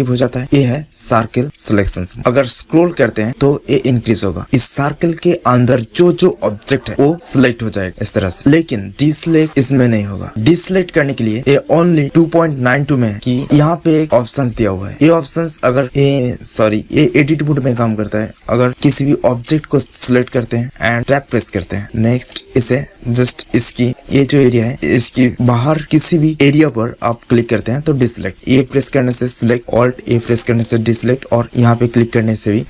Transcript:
हो जाता है, ये है सर्किल सिलेक्शन। अगर स्क्रॉल करते हैं तो ये इंक्रीज होगा, इस सर्किल के अंदर जो ऑब्जेक्ट है वो सिलेक्ट हो जाएगा इस तरह से। लेकिन डिसलेक्ट इसमें नहीं होगा। डिसलेक्ट करने के लिए ये ओनली 2.92 में कि यहाँ पे एक ऑप्शंस दिया हुआ है। ये ऑप्शंस अगर ये एडिट मोड में काम करता है। अगर किसी भी ऑब्जेक्ट को सिलेक्ट करते हैं एंड टैप प्रेस करते हैं, नेक्स्ट इसे जस्ट इसकी ये जो एरिया है इसकी बाहर किसी भी एरिया पर आप क्लिक करते हैं तो डिसलेक्ट। ये प्रेस करने से सिलेक्ट, ऑल्ट ए प्रेस करने से डिसलेक्ट और यहाँ पे क्लिक करने से भी